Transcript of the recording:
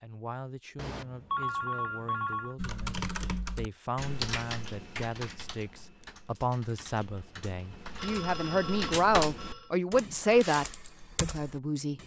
And while the children of Israel were in the wilderness, they found a man that gathered sticks upon the Sabbath day. "You haven't heard me growl, or you wouldn't say that," declared the Woozy.